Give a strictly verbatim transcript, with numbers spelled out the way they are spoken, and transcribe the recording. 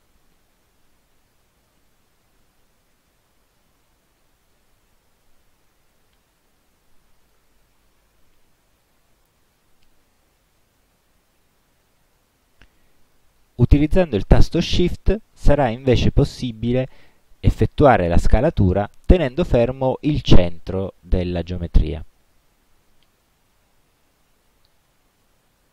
Utilizzando il tasto Shift sarà invece possibile effettuare la scalatura tenendo fermo il centro della geometria.